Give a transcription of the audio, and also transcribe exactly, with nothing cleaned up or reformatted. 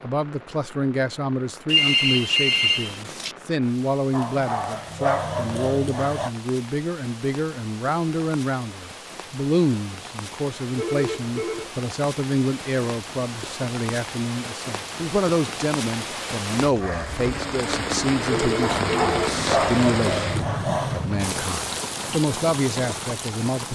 Above the clustering gasometers, three unfamiliar shapes appeared. Thin, wallowing bladders that flapped and rolled about and grew bigger and bigger and rounder and rounder. Balloons in course of inflation for the South of England Aero Club's Saturday afternoon ascent. He's one of those gentlemen from nowhere fate still succeeds in producing stimulation of mankind. The most obvious aspect of the multiple